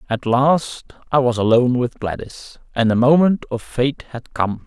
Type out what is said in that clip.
At last I was alone with Gladys, and the moment of fate had come.